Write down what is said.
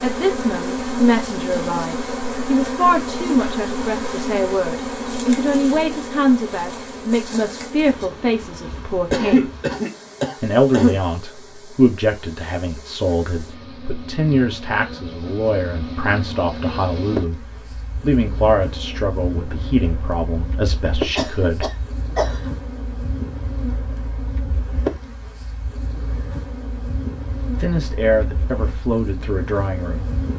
At this moment the messenger arrived. He was far too much out of breath to say a word, and could only wave his hands about and make the most fearful faces at the poor king. An elderly aunt, who objected to having it sold, had put 10 years' taxes with a lawyer and pranced off to Honolulu, leaving Clara to struggle with the heating problem as best she could. Thinnest air that ever floated through a drawing room.